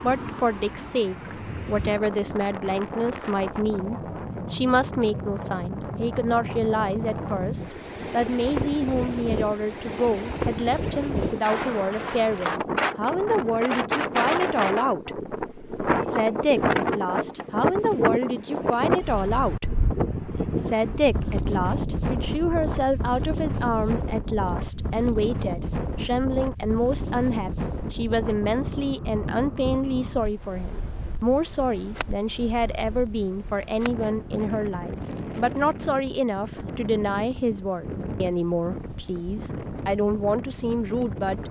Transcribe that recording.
But for Dick's sake, whatever this mad blankness might mean, she must make no sign. He could not realize at first that Maisie, whom he had ordered to go, had left him without a word of farewell. "How in the world did you find it all out?" said Dick at last. "How in the world did you find it all out?" said Dick at last. She drew herself out of his arms at last, and waited, trembling and most unhappy. She was immensely and unfeignedly sorry for him, more sorry than she had ever been for anyone in her life, but not sorry enough to deny his words. "Any more, please. I don't want to seem rude, but